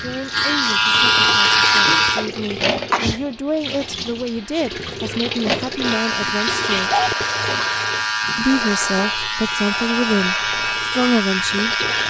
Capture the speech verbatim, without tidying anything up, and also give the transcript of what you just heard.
You're an angel to sacrifice yourself to save me, and your doing it the way you did has made me a happy man at once too. Be herself, but something within, stronger than she,